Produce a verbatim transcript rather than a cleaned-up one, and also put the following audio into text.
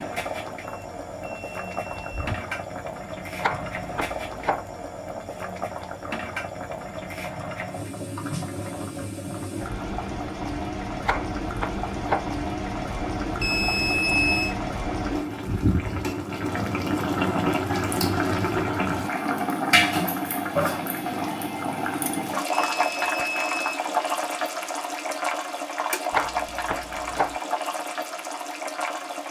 (no speech)